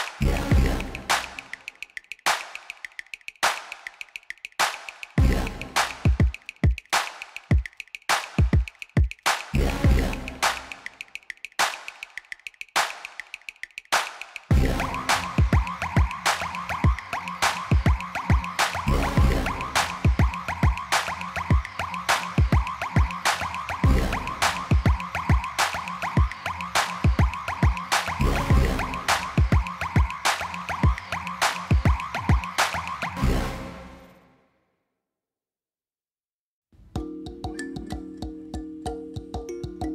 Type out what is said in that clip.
(no speech)